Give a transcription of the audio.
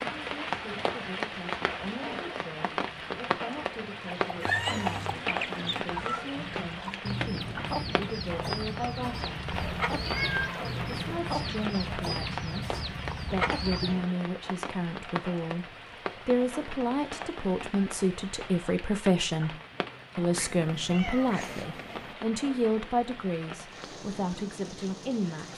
which is current with all, there is a polite deportment suited to every profession, always skirmishing politely, and to yield by degrees, without exhibiting any marks